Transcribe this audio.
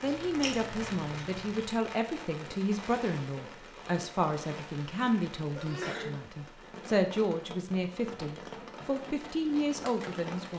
Then he made up his mind that he would tell everything to his brother-in-law, as far as everything can be told in such a matter. Sir George was near 50, full 15 years older than his wife.